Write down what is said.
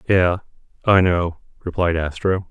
Yeah, I know, replied Astro.